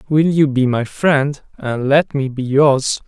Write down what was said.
Will you be my friend and let me be yours?